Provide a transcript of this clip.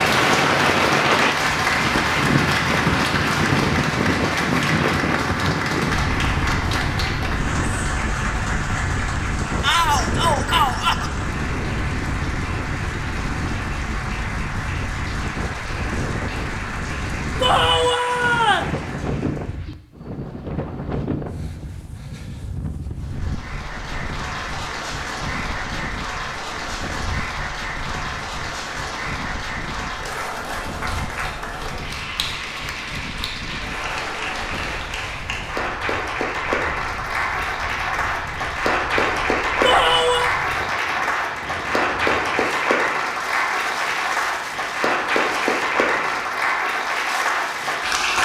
(no speech)